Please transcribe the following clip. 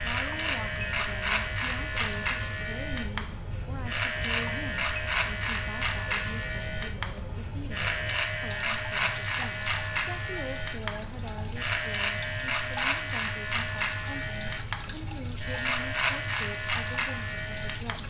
Now we are walking together. He asked David to carry me, or I should carry him, as he thought that would be according to the word of proceeding. That the old sailor had already experienced his strange sensation called pumping, and knew she had managed to escape every danger of the dress.